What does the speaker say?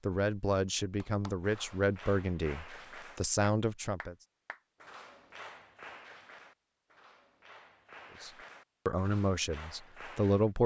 The red blood should become the rich red burgundy. The sound of trumpets. Your own emotions. The little